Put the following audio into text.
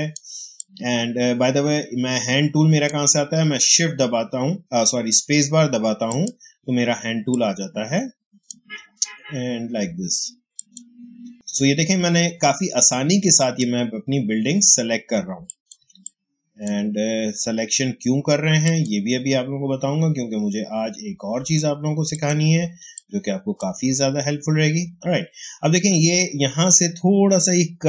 And by the way मैं hand tool मेरा कहां से आता है, मैं शिफ्ट दबाता हूं, सॉरी स्पेस बार दबाता हूं तो मेरा हैंड टूल आ जाता है एंड लाइक दिस। सो ये देखें मैंने काफी आसानी के साथ ये मैं अपनी बिल्डिंग सेलेक्ट कर रहा हूं। एंड सिलेक्शन क्यों कर रहे हैं ये भी अभी आप लोगों को बताऊंगा, क्योंकि मुझे आज एक और चीज आप लोगों को सिखानी है जो कि आपको काफी ज्यादा हेल्पफुल रहेगी। ऑलराइट, अब देखें ये यहाँ से थोड़ा सा एक